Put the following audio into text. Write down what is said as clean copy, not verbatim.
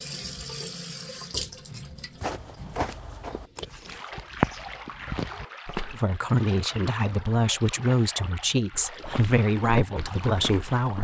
For a carnation to hide the blush which rose to her cheeks, very rivaled the blushing flower.